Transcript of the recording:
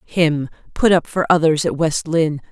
Him, put up for others at West Lynne,